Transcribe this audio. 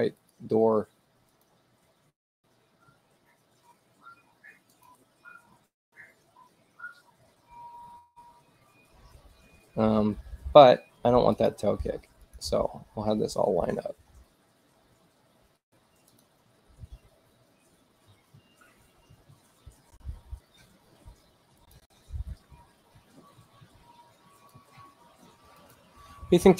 right door. But I don't want that toe kick, so we'll have this all lined up. What do you think